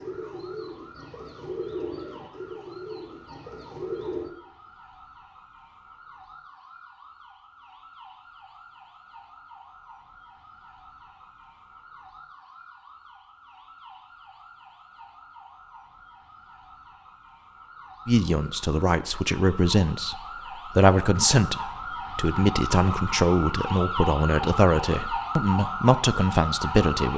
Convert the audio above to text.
Obedience to the rights which it represents, that I would consent to admit its uncontrolled and all-predominant authority. Not to confound stability